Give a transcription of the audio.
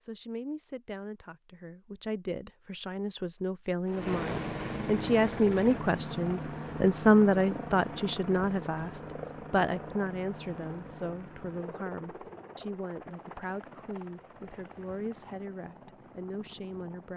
So she made me sit down and talk to her, which I did, for shyness was no failing of mine, and she asked me many questions, and some that I thought she should not have asked, but I could not answer them, so 'twere little harm. She went like a proud queen, with her glorious head erect, and no shame on her brow.